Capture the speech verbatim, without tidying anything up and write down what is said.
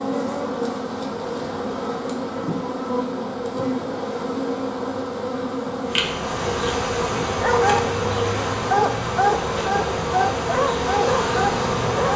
(no speech)